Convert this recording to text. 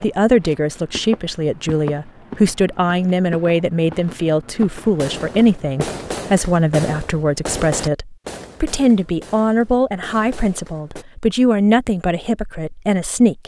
The other diggers looked sheepishly at Julia, who stood eyeing them in a way that made them feel too foolish for anything, as one of them afterwards expressed it. Pretend to be honorable and high-principled, but you are nothing but a hypocrite and a sneak.